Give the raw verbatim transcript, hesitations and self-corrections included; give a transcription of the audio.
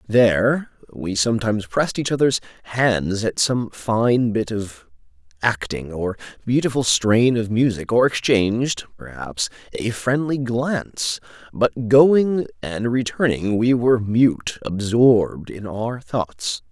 There, we sometimes pressed each other's hands at some fine bit of acting or beautiful strain of music, or exchanged, perhaps, a friendly glance. But going and returning, we were mute, absorbed in our thoughts.